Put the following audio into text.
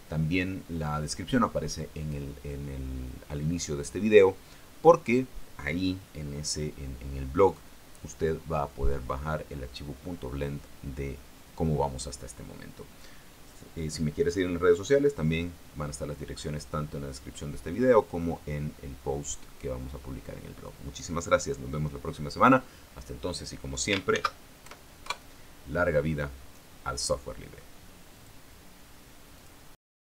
También la descripción aparece al inicio de este video, porque ahí en el blog usted va a poder bajar el archivo .blend de cómo vamos hasta este momento. Si me quiere seguir en las redes sociales, también van a estar las direcciones tanto en la descripción de este video como en el post que vamos a publicar en el blog. Muchísimas gracias, nos vemos la próxima semana. Hasta entonces, y como siempre, larga vida al software libre.